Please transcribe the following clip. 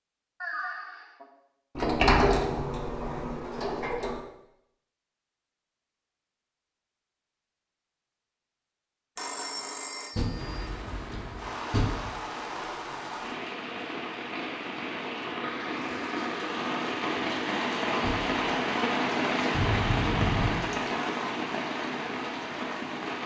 (no speech)